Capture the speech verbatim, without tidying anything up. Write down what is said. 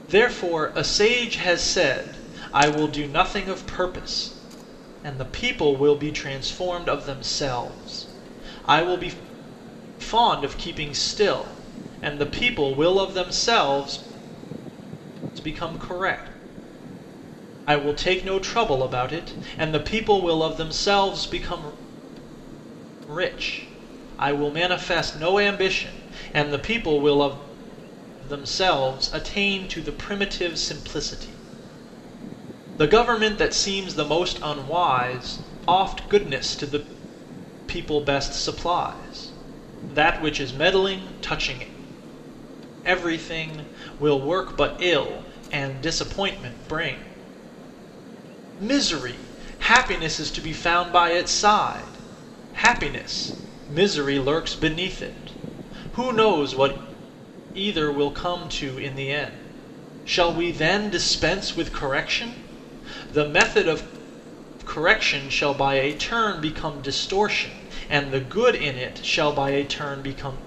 Therefore a sage has said, 'I will do nothing of purpose,' and the people will be transformed of themselves. 'I will be fond of keeping still,' and the people will of themselves become correct. 'I will take no trouble about it,' and the people will of themselves become rich. 'I will manifest no ambition,' and the people will of themselves attain to the primitive simplicity. The government that seems the most unwise oft goodness to the people best supplies. That which is meddling, touching everything, will work but ill, and disappointment bring. Misery, happiness is to be found by its side. Happiness, misery lurks beneath it. Who knows what either will come to in the end? Shall we then dispense with correction? The method of correction shall by a turn become distortion, and the good in it shall by a turn become